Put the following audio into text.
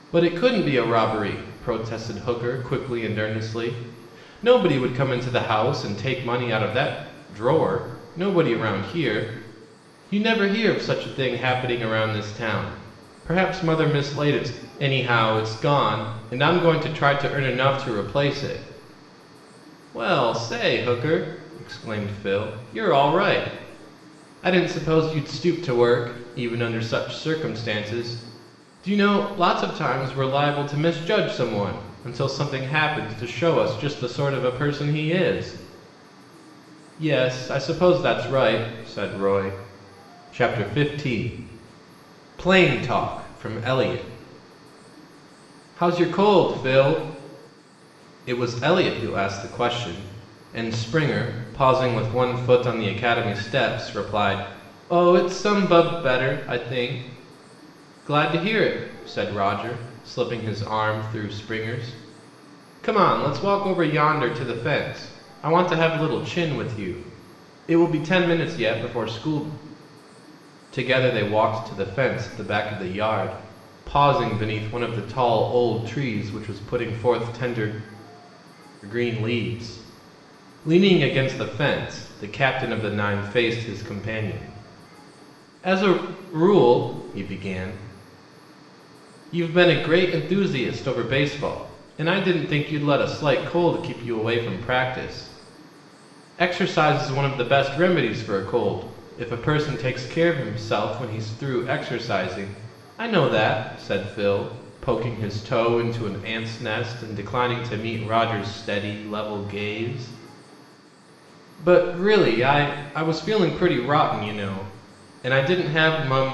But it couldn't be a robbery, protested Hooker quickly and earnestly. Nobody would come into the house and take money out of that drawer. Nobody around here. You never hear of such a thing happening around this town. Perhaps Mother mislaid it. Anyhow, it's gone, and I'm going to try to earn enough to replace it. Well, say, Hooker, exclaimed Phil, you're all right. I didn't suppose you'd stoop to work, even under such circumstances. Do you know, lots of times we're liable to misjudge someone until something happens to show us just the sort of a person he is. Yes, I suppose that's right, said Roy. Chapter 15. Plain Talk from Elliot. How's your cold, Phil? It was Elliot who asked the question, and Springer, pausing with one foot on the academy steps, replied, Oh, it's some bub better, I think. Glad to hear it, said Roger, slipping his arm through Springer's. Come on, let's walk over yonder to the fence. I want to have a little chin with you. It will be 10 minutes yet before school. Together they walked to the fence at the back of the yard, pausing beneath one of the tall old trees which was putting forth tender green leaves. Leaning against the fence, the captain of the 9 faced his companion. As a rule, he began, you've been a great enthusiast over baseball, and I didn't think you'd let a slight cold keep you away from practice. Exercise is one of the best remedies for a cold, if a person takes care of himself when he's through exercising. I know that, said Phil, poking his toe into an ant's nest and declining to meet Roger's steady, level gaze. But really, I was feeling pretty rotten, you know, and I didn't have